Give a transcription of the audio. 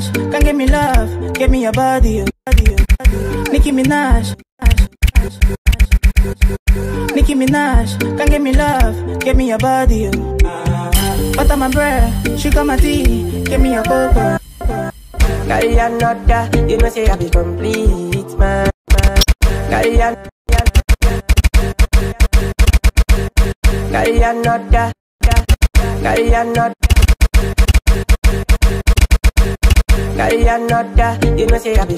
Come give me love, give me your body, Nicki Minaj. Nicki Minaj, come give me love, give me your body, butter my bread, sugar my tea, give me your cocoa. Girl, you're not that, you know say I be complete, man. Girl, you're not that, girl, you're not. Girl, you're not that, you know say I be